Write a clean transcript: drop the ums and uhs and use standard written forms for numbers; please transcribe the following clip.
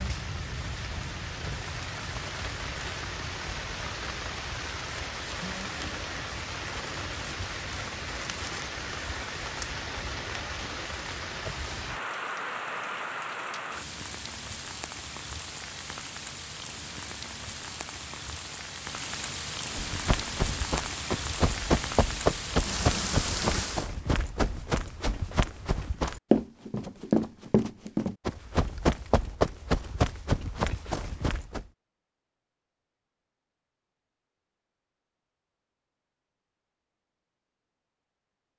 (no speech)